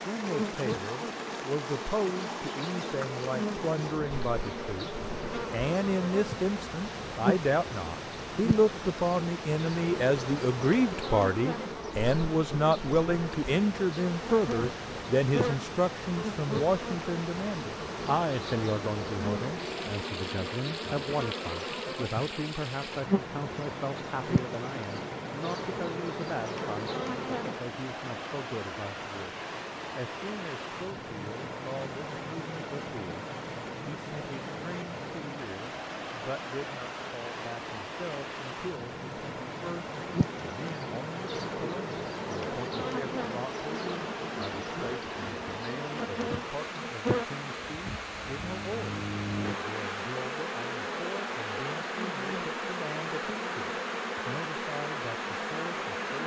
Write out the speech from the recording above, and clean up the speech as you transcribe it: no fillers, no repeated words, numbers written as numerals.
Sumo's tale was opposed to anything like plundering by the troops, and in this instance, I doubt not, he looked upon the enemy as the aggrieved party, and was not willing to injure them further than his instructions from Washington demanded. I, Senor Don Quixote, answered the gentleman, have won some, without whom perhaps I should count myself happier than I am, not because he is a bad son, but because he is not so good as I should wish. As soon as Schofield saw this movement of his, he sent his trains to the rear, but did not fall back himself until he sent the first men on the support, and appointed Sheriff Rockford by the place in the command of the Department of the King's Peace with no order, which was Gilbert on the fourth, and then he took command of his troops. Notified that the force of